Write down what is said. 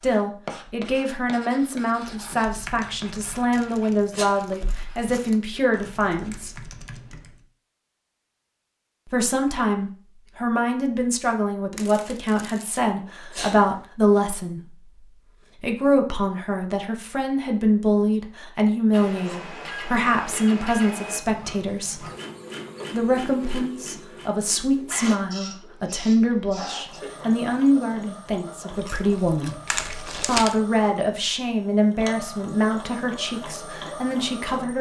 Still, it gave her an immense amount of satisfaction to slam the windows loudly, as if in pure defiance. For some time, her mind had been struggling with what the Count had said about the lesson. It grew upon her that her friend had been bullied and humiliated, perhaps in the presence of spectators. The recompense of a sweet smile, a tender blush, and the unguarded thanks of the pretty woman. The red of shame and embarrassment mount to her cheeks, and then she covered her